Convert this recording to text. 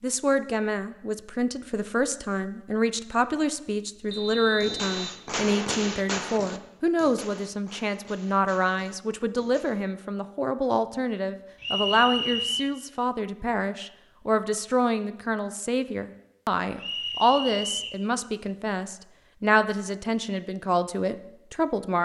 This word gamin was printed for the first time and reached popular speech through the literary tongue in 1834. Who knows whether some chance would not arise which would deliver him from the horrible alternative of allowing Ursule's father to perish, or of destroying the Colonel's savior. All this, it must be confessed, now that his attention had been called to it, troubled Marlowe.